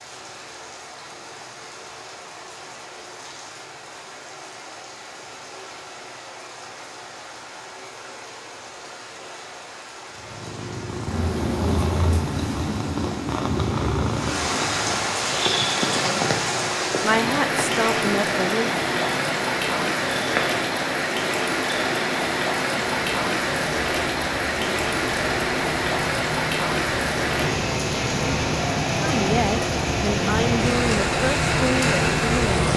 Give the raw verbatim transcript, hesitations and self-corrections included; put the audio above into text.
My hat stopping at the roof. I'm yet, and I'm doing the first thing that's in the way.